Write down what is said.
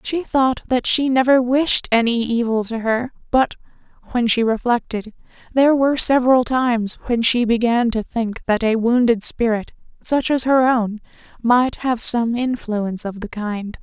She thought that she never wished any evil to her, but when she reflected, there were several times when she began to think that a wounded spirit, such as her own, might have some influence of the kind.